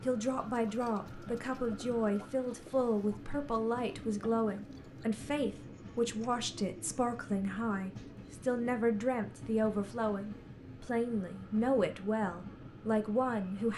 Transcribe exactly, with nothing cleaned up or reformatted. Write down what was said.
till drop by drop the cup of joy filled full with purple light was glowing, and faith, which washed it sparkling high, still never dreamt the overflowing, plainly know it well, like one who